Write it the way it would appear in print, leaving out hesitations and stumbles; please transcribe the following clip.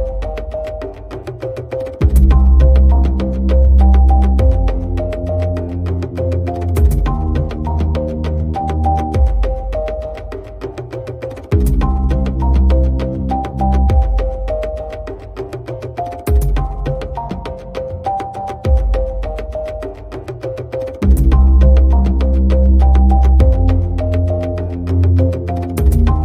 (no speech)